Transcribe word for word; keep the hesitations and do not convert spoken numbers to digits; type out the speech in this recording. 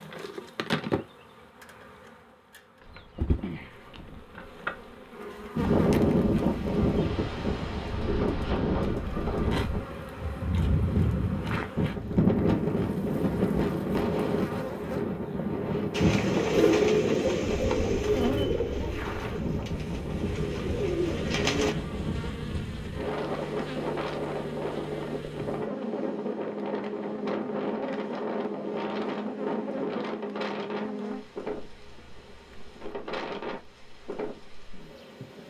(no speech)